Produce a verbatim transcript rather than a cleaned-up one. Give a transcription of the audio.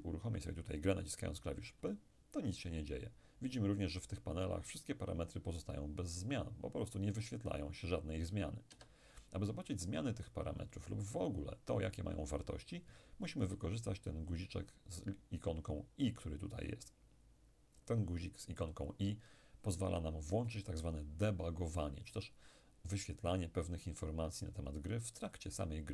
uruchomię sobie tutaj grę naciskając klawisz P, to nic się nie dzieje. Widzimy również, że w tych panelach wszystkie parametry pozostają bez zmian, bo po prostu nie wyświetlają się żadne ich zmiany. Aby zobaczyć zmiany tych parametrów lub w ogóle to, jakie mają wartości, musimy wykorzystać ten guziczek z ikonką i, który tutaj jest. Ten guzik z ikonką i pozwala nam włączyć tak zwane debugowanie, czy też wyświetlanie pewnych informacji na temat gry w trakcie samej gry.